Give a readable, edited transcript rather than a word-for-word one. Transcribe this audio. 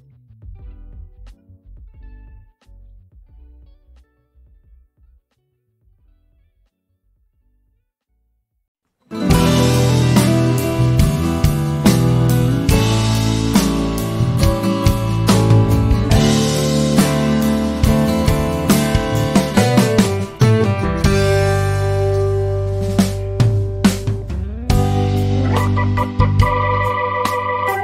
(no speech)